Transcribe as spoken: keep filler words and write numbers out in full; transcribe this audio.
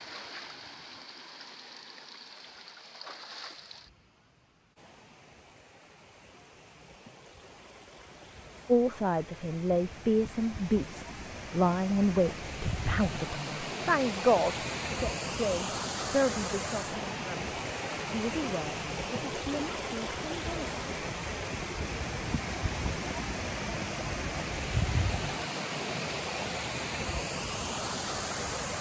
All sides of him lay fearsome beasts, lying in wait to pounce upon him. Thank God! thought Jane, filled with exulting panic. He was aware that a slim, handsome boy.